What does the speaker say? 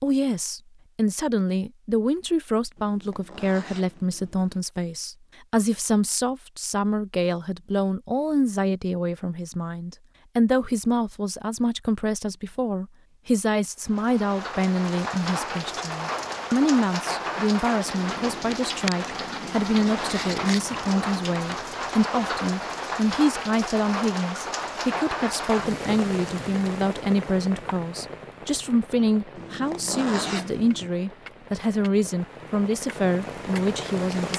Oh yes! And suddenly, the wintry frost-bound look of care had left Mr. Thornton's face, as if some soft summer gale had blown all anxiety away from his mind. And though his mouth was as much compressed as before, his eyes smiled out benignly in his questioning. Many months, the embarrassment caused by the strike had been an obstacle in Mr. Thornton's way, and often, when his eye fell on Higgins, he could have spoken angrily to him without any present cause, just from feeling how serious was the injury that had arisen from this affair in which he was implicated.